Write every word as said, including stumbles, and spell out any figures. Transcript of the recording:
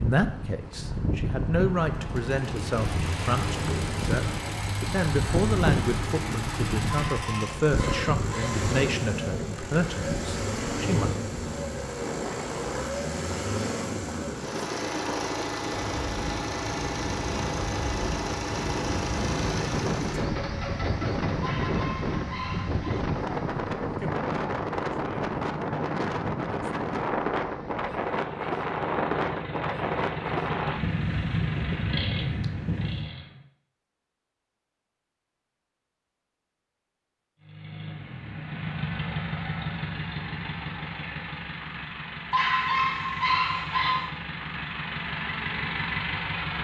In that case, she had no right to present herself at the front door, but then before the languid footman could recover from the first shock of indignation at her impertinence, she might.